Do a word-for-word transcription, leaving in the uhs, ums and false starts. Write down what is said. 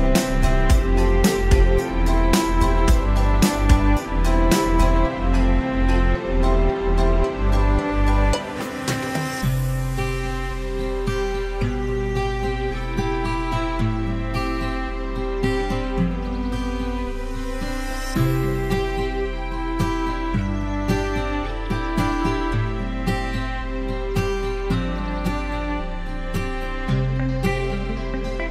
(no speech)